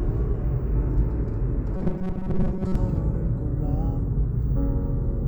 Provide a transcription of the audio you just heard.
(no speech)